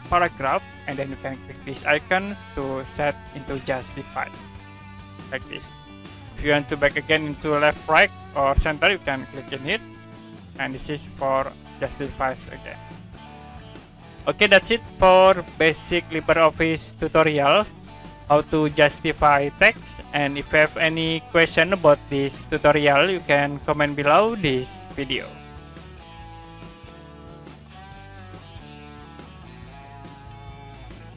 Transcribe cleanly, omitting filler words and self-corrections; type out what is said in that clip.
paragraph, and then you can click these icons to set into justified, like this. If you want to back again into left, right, or center, you can click in it, and this is for justifies again. Okay, that's it for basic LibreOffice tutorial, how to justify text. And if you have any question about this tutorial, you can comment below this video.